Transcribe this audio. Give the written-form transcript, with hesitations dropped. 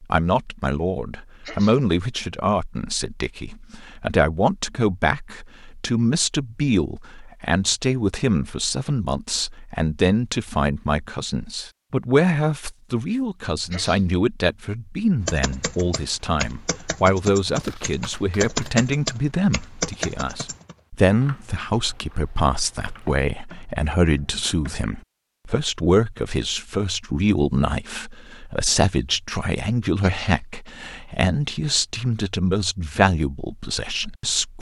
"I'm not, my lord. I'm only Richard Arden," said Dickie, "and I want to go back to Mr. Beale and stay with him for 7 months, and then to find my cousins." "But where have the real cousins I knew at Deptford been, then, all this time, while those other kids were here pretending to be them?" Dickie asked. Then the housekeeper passed that way and hurried to soothe him. First work of his first real knife, a savage triangular hack, and he esteemed it a most valuable possession.